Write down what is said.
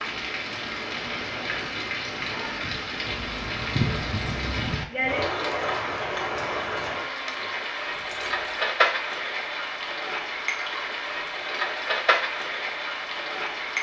(no speech)